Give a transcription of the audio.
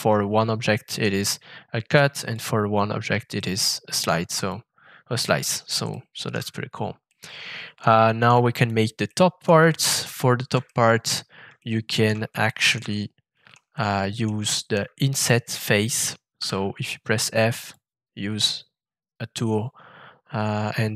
for one object it is a cut, and for one object it is a slice. So that's pretty cool. Now we can make the top part. For the top part, you can actually use the inset face. So if you press F, use a tool, and